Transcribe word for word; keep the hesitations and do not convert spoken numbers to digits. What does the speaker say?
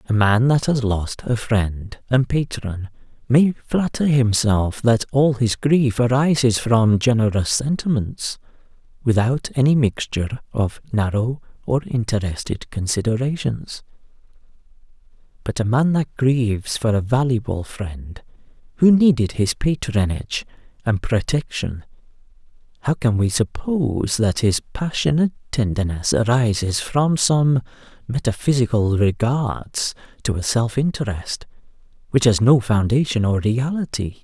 A man that has lost a friend and patron may flatter himself that all his grief arises from generous sentiments, without any mixture of narrow or interested considerations. But a man that grieves for a valuable friend, who needed his patronage and protection, how can we suppose that his passionate tenderness arises from some metaphysical regards to a self-interest, which has no foundation or reality?